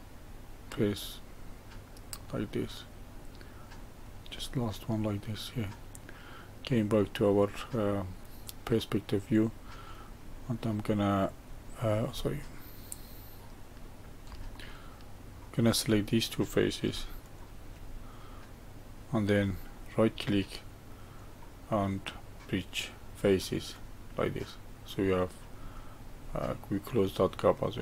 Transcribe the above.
paste like this, just last one like this here. Came back to our perspective view, and I'm gonna select these two faces and then right click and bridge faces like this. So we have we close that gap as well.